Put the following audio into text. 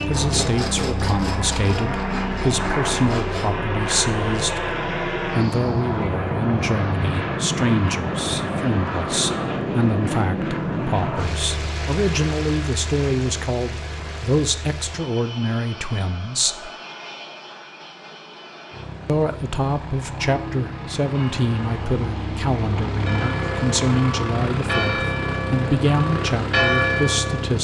His estates were confiscated, his personal property seized, and there we were in Germany, strangers, friendless, and in fact, paupers. Originally, the story was called Those Extraordinary Twins. So at the top of chapter 17, I put a calendar remark concerning July the 4th, and began the chapter with this statistic.